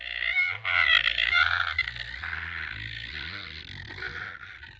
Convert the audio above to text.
(no speech)